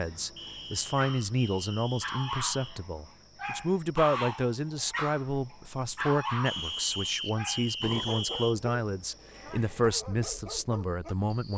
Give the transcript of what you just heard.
heads, as fine as needles and almost imperceptible, which moved about like those indescribable phosphoric networks which one sees beneath one's closed eyelids in the first mists of slumber at the moment